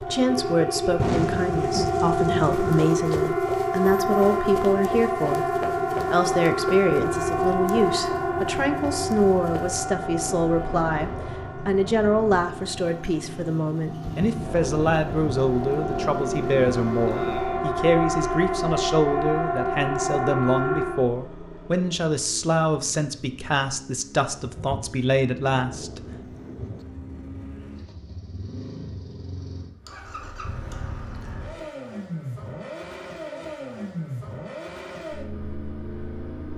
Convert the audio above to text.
Chance words spoken in kindness often help amazingly, and that's what old people are here for. Else their experience is of little use. A tranquil snore was Stuffy's sole reply, and a general laugh restored peace for the moment. And if as the lad grows older, the troubles he bears are more, he carries his griefs on a shoulder that hands held them long before. When shall this slough of sense be cast, this dust of thoughts be laid at last?